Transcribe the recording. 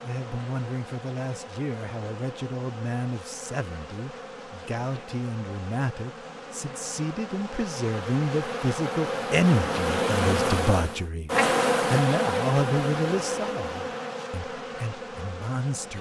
I have been wondering for the last year how a wretched old man of 70, gouty and rheumatic, succeeded in preserving the physical energy from his debauchery. And now the riddle is solved. And monster